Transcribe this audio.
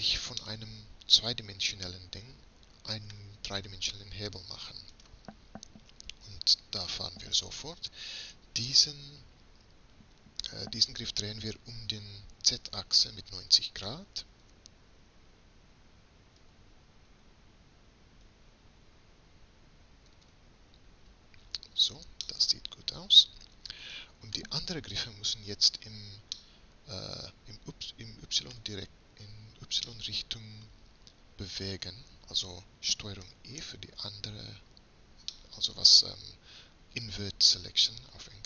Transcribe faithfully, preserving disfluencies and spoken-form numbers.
ich von einem zweidimensionalen Ding einen dreidimensionalen Hebel machen. Und da fahren wir sofort. Diesen, äh, diesen Griff drehen wir um den Z-Achse mit neunzig Grad. So, das sieht gut aus. Und die anderen Griffe müssen jetzt im, äh, im, im Y direkt in Y-Richtung bewegen. Also Steuerung E für die andere, also was ähm, Invert Selection auf Englisch.